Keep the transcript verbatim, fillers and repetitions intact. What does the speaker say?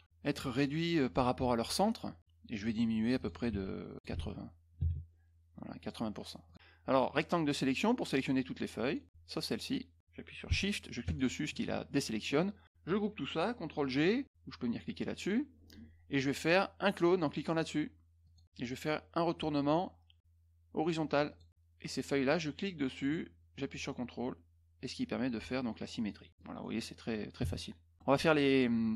être réduits euh, par rapport à leur centre, et je vais diminuer à peu près de quatre-vingts. Voilà, quatre-vingts pour cent. Alors, rectangle de sélection pour sélectionner toutes les feuilles, sauf celle-ci. J'appuie sur Shift, je clique dessus, ce qui la désélectionne. Je groupe tout ça, contrôle G, ou je peux venir cliquer là-dessus, et je vais faire un clone en cliquant là-dessus. Et je vais faire un retournement horizontal. Et ces feuilles-là, je clique dessus, j'appuie sur contrôle, et ce qui permet de faire donc la symétrie. Voilà, vous voyez, c'est très, très facile. On va faire les,